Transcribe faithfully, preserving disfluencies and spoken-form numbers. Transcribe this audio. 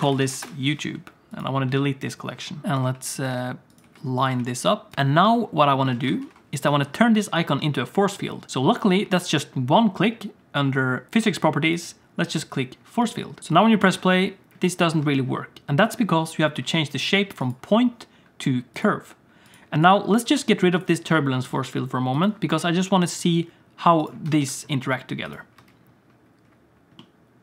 call this YouTube. And I want to delete this collection. And let's uh, line this up. And now what I want to do is I want to turn this icon into a force field. So luckily that's just one click under physics properties. Let's just click force field. So now when you press play, this doesn't really work. And that's because you have to change the shape from point to curve. And now let's just get rid of this turbulence force field for a moment, because I just want to see how these interact together.